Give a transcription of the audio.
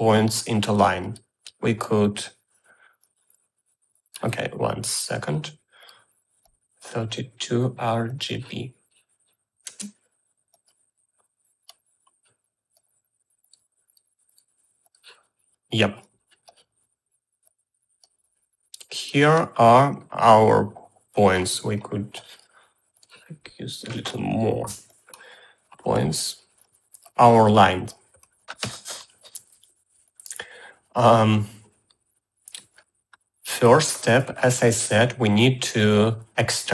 points into line. We could, okay, 1 second, 32 RGB. Yep. Here are our points. We could use a little more points. Our line. First step, as I said, we need to extract